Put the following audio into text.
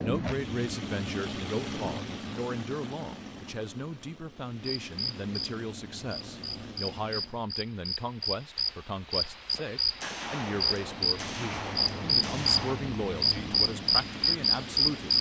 No great race adventure can go far nor endure long which has no deeper foundation than material success, no higher prompting than conquest for conquest's sake, and mere race glorification, and an unswerving loyalty to what is practically an absolutist